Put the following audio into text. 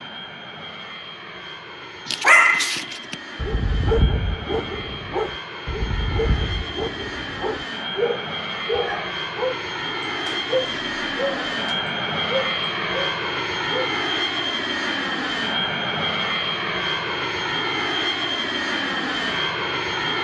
(no speech)